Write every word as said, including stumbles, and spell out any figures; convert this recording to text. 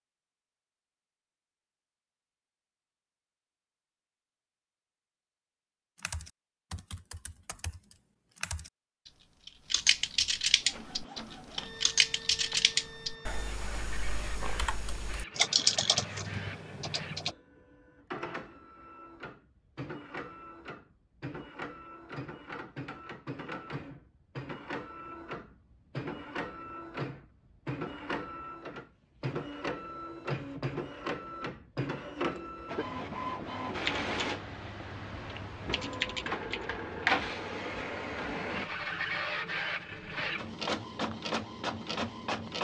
(no speech)